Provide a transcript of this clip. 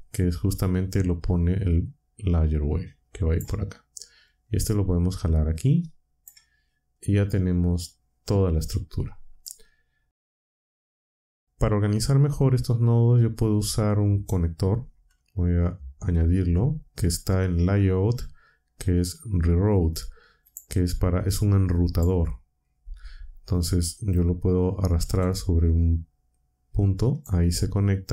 que es justamente lo pone el layer way, que va a ir por acá. Y este lo podemos jalar aquí y ya tenemos toda la estructura. Para organizar mejor estos nodos yo puedo usar un conector. Voy a añadirlo, que está en layout, que es reroute, que es un enrutador. Entonces yo lo puedo arrastrar sobre un punto, ahí se conecta